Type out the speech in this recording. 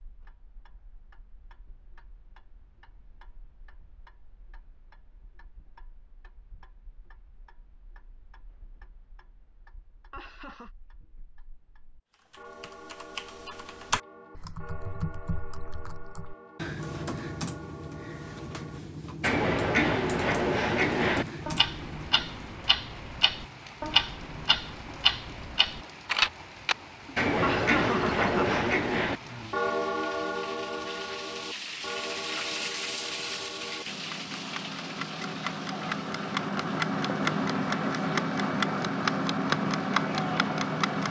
(no speech)